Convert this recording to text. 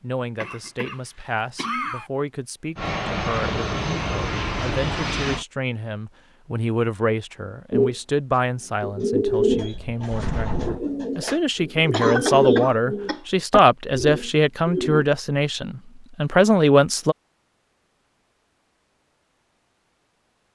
knowing that the state must pass before he could speak to her. I ventured to restrain him when he would have raised her, and we stood by in silence until she became more tranquil. As soon as she came here and saw the water, she stopped as if she had come to her destination, and presently went slowly